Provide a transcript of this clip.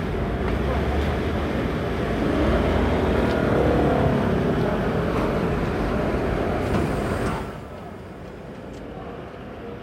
(no speech)